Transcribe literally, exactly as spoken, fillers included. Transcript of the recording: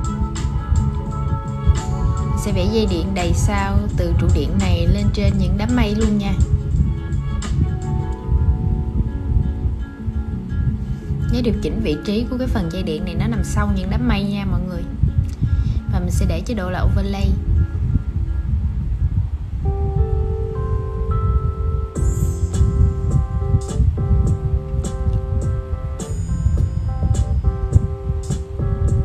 Sẽ vẽ dây điện đầy sao từ trụ điện này lên trên những đám mây luôn nha. Nhớ điều chỉnh vị trí của cái phần dây điện này, nó nằm sau những đám mây nha mọi người. Và mình sẽ để chế độ là overlay.